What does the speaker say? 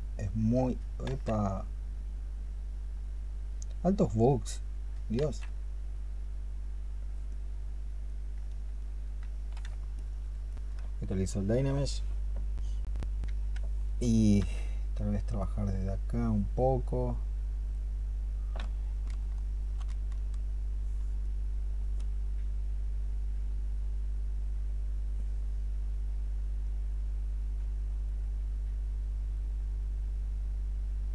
Es muy... ¡Epa! Altos bugs. Dios. Actualizo el Dynamesh. Y tal vez trabajar desde acá un poco.